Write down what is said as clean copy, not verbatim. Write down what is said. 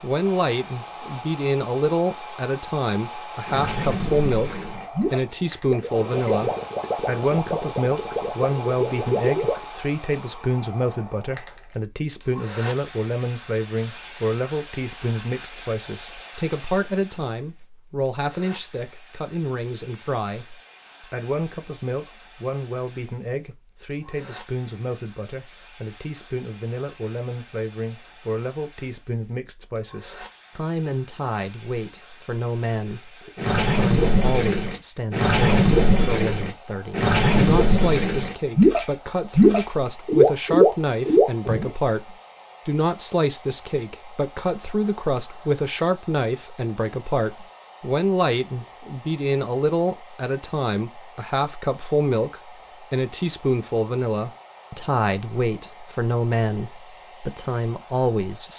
When light, beat in a little at a time, a half cupful milk, and a teaspoonful vanilla. Add 1 cup of milk, 1 well-beaten egg, 3 tablespoons of melted butter, and a teaspoon of vanilla or lemon flavoring, or a level teaspoon of mixed spices. Take a part at a time, roll ½ inch thick, cut in rings and fry. Add 1 cup of milk, 1 well-beaten egg, 3 tablespoons of melted butter, and a teaspoon of vanilla or lemon flavoring, or a level teaspoon of mixed spices. Time and tide wait for no man. Time always stands still for a woman 30. Do not slice this cake, but cut through the crust with a sharp knife and break apart. Do not slice this cake, but cut through the crust with a sharp knife and break apart. When light, beat in a little at a time, a ½ cupful milk, and a teaspoonful vanilla. Tide wait for no man, but time always